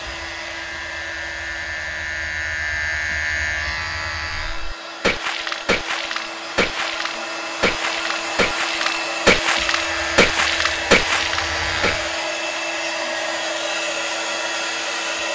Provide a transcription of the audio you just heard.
(no speech)